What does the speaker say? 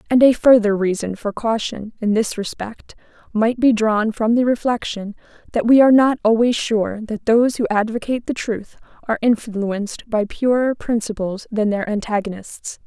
And a further reason for caution in this respect might be drawn from the reflection that we are not always sure that those who advocate the truth are influenced by purer principles than their antagonists.